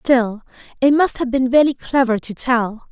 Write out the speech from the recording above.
Still, it must have been very clever to tell.